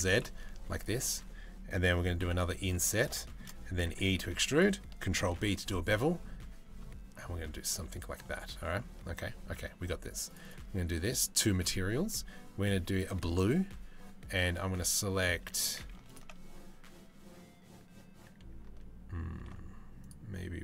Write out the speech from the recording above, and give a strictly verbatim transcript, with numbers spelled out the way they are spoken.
Z like this, and then we're going to do another inset, and then E to extrude, Control B to do a bevel, and we're going to do something like that. All right, okay, okay, we got this. We're going to do this, two materials. We're going to do a blue, and I'm going to select, hmm, maybe